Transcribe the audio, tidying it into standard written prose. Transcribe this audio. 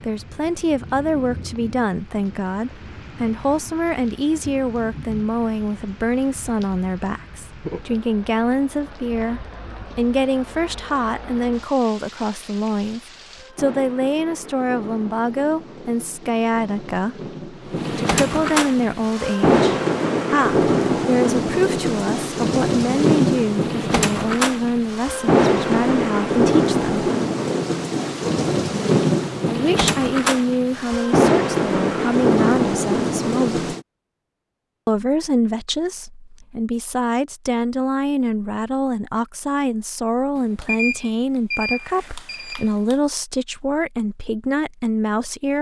There's plenty of other work to be done, thank God, and wholesomer and easier work than mowing with a burning sun on their backs, drinking gallons of beer, and getting first hot and then cold across the loins. So they lay in a store of lumbago and sciatica to cripple them in their old age. There is a proof to us of what men may do if they will only learn the lessons which Madam How can teach them. I wish I even knew how many sorts there were humming around us at this moment. Clovers and vetches, and besides dandelion and rattle and oxeye and sorrel and plantain and buttercup, and a little stitchwort and pignut and mouse ear